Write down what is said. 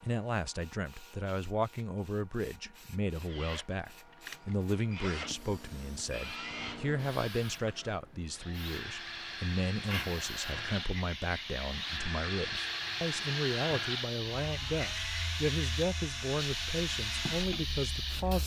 and at last I dreamt that I was walking over a bridge made of a whale's back, and the living bridge spoke to me and said, "Here have I been stretched out these 3 years, and men and horses have trampled my back down into my ribs." In reality by a violent death, yet his death is borne with patience only because the cause